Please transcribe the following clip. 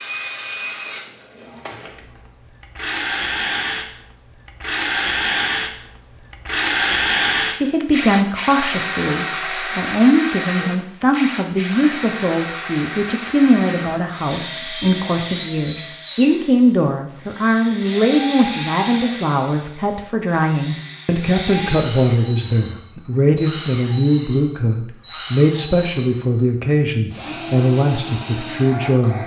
She had begun cautiously by only giving him some of the useless old seeds which accumulate about a house in course of years. In came Doris, her arms laden with lavender flowers cut for drying. And Captain Cutwater was there, radiant in a new blue coat, made specially for the occasion and elastic with true joy.